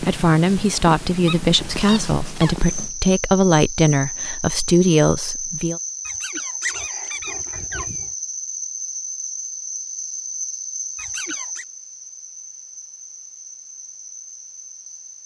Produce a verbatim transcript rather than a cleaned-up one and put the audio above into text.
At Farnham, he stopped to view the bishop's castle and to partake of a light dinner of stewed eels, veal.